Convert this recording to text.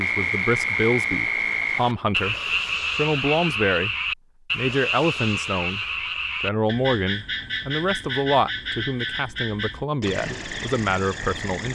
was the brisk Bilsby, Tom Hunter, Colonel Blomsberry, Major Elphinstone, General Morgan, and the rest of the lot to whom the casting of the Columbiad was a matter of personal interest.